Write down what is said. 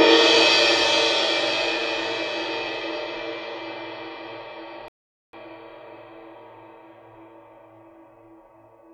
(no speech)